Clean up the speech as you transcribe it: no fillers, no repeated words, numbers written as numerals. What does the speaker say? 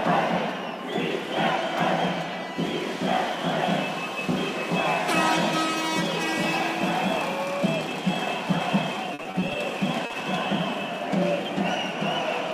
(no speech)